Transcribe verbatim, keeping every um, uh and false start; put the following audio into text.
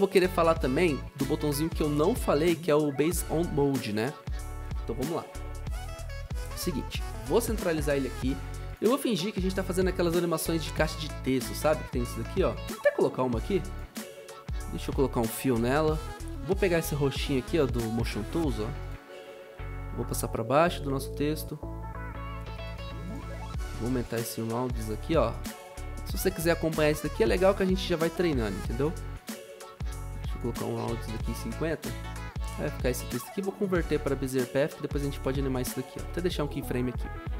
Vou querer falar também do botãozinho que eu não falei, que é o Base On Mode, né? Então vamos lá. Seguinte, vou centralizar ele aqui. Eu vou fingir que a gente tá fazendo aquelas animações de caixa de texto, sabe? Que tem isso daqui, ó. Vou até colocar uma aqui. Deixa eu colocar um fio nela. Vou pegar esse roxinho aqui, ó, do Motion Tools, ó. Vou passar pra baixo do nosso texto. Vou aumentar esse roundness aqui, ó. Se você quiser acompanhar isso daqui, é legal que a gente já vai treinando, entendeu? Deixa eu colocar um roundness aqui em cinquenta. Vai ficar esse texto aqui. Vou converter para Bezier Path, que depois a gente pode animar isso daqui, ó. Até deixar um keyframe aqui.